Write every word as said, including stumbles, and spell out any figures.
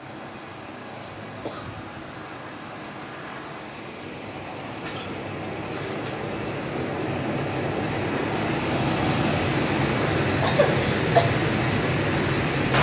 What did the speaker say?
(no speech)